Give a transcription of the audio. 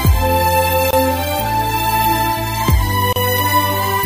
(no speech)